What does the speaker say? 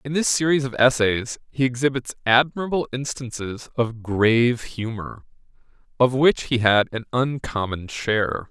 In this series of essays, he exhibits admirable instances of grave humor, of which he had an uncommon share.